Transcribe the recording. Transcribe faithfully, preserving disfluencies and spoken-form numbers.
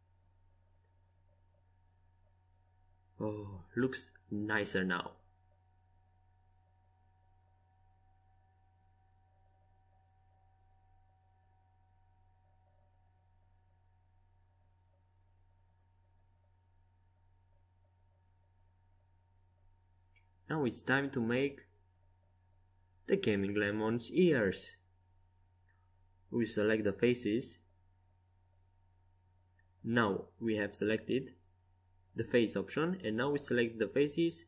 Oh, looks nicer now. Now it's time to make the Gaming Lemon's ears. We select the faces. Now we have selected the face option, and now we select the faces